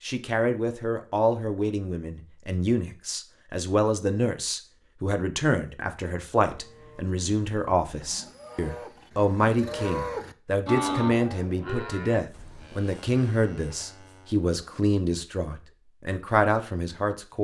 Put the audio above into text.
She carried with her all her waiting women and eunuchs, as well as the nurse, who had returned after her flight and resumed her office. O mighty king, thou didst command him be put to death. When the king heard this, he was clean distraught, and cried out from his heart's core,